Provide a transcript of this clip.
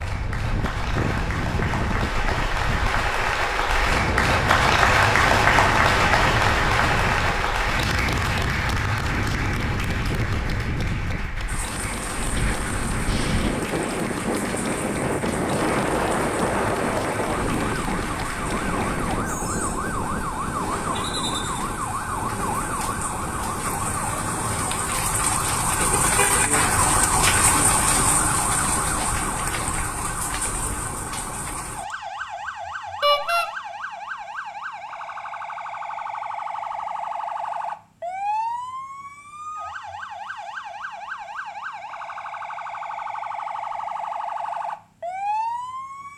(no speech)